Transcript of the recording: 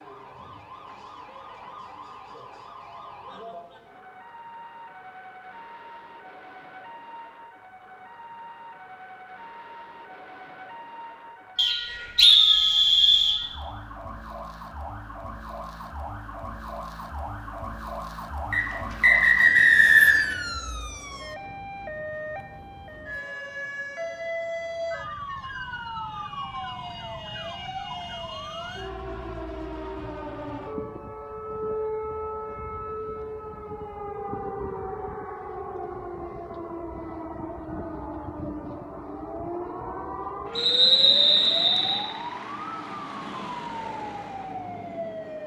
(no speech)